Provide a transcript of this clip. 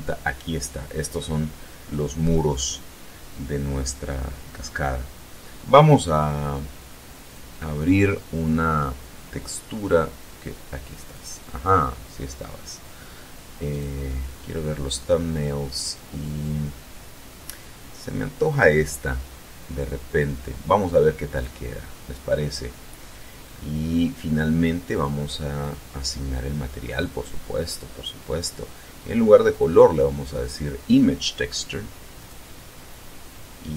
Aquí está, estos son los muros de nuestra cascada. Vamos a abrir una textura que aquí estás. Ajá, sí estabas. Quiero ver los thumbnails y se me antoja esta de repente. Vamos a ver qué tal queda, ¿les parece? Y finalmente vamos a asignar el material, por supuesto. En lugar de color le vamos a decir Image Texture.